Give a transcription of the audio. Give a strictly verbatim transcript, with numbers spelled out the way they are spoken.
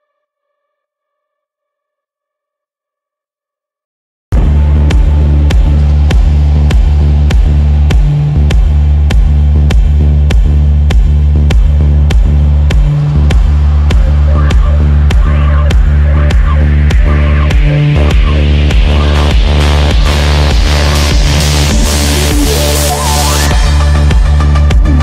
(no speech)